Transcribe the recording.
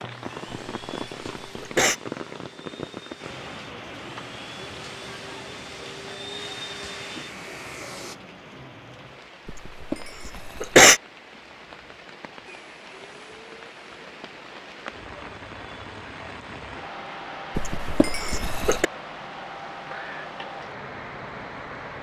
(no speech)